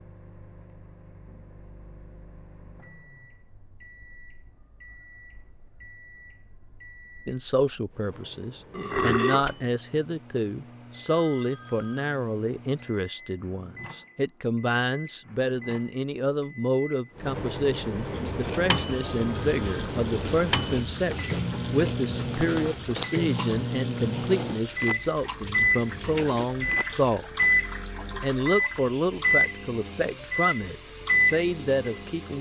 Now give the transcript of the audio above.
in social purposes, and not as hitherto solely for narrowly interested ones. It combines better than any other mode of composition the freshness and vigor of the first conception with the superior precision and completeness resulting from prolonged thought. And look for little practical effect from it, save that of keeping